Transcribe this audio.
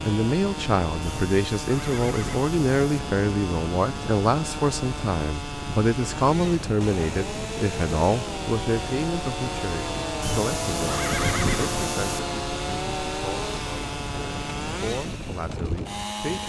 In the male child, the predaceous interval is ordinarily fairly well-marked and lasts for some time, but it is commonly terminated, if at all, with the attainment of maturity. Collectively, the 1% of or latterly,